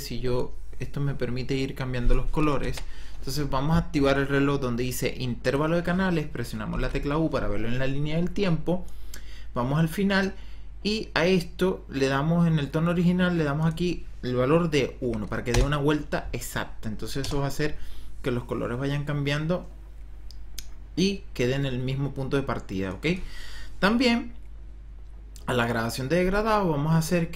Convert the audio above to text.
si esto me permite ir cambiando los colores. Entonces vamos a activar el reloj donde dice intervalo de canales, presionamos la tecla U para verlo en la línea del tiempo, vamos al final y a esto le damos en el tono original, le damos aquí el valor de 1 para que dé una vuelta exacta. Entonces eso va a hacer que los colores vayan cambiando y queden en el mismo punto de partida, ¿ok? También a la gradación de degradado vamos a hacer